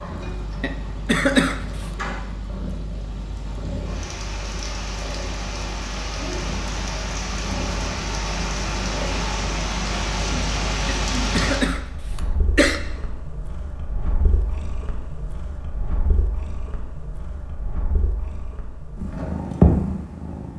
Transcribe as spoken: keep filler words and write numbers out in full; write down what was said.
(no speech)